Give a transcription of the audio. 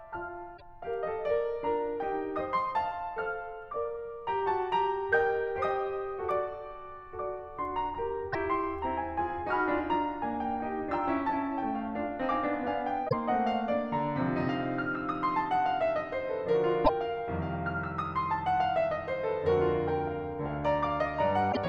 (no speech)